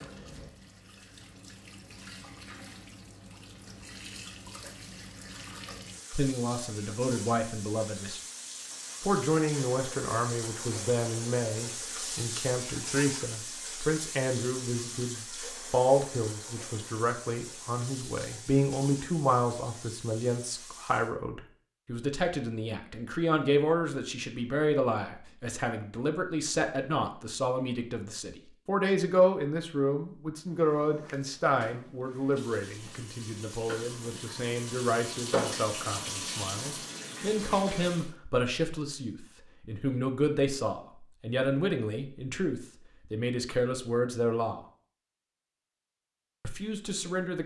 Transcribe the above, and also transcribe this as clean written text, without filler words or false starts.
Pending loss of a devoted wife and beloved mistress. Before joining the Western Army, which was then in May, in Camp de Teresa, Prince Andrew visited Bald Hills, which was directly on his way, being only 2 miles off the Smolensk high road. He was detected in the act, and Creon gave orders that she should be buried alive, as having deliberately set at naught the solemn edict of the city. 4 days ago, in this room, Wintzingerode and Stein were deliberating, continued Napoleon, with the same derisive and self-confident smile. Men called him but a shiftless youth, in whom no good they saw, and yet unwittingly, in truth, they made his careless words their law. Refused to surrender the